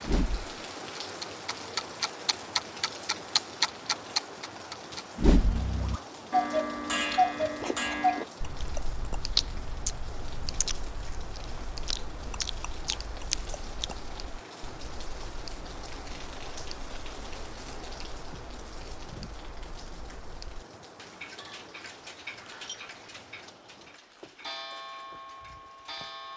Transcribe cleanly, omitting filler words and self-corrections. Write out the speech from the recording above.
(no speech)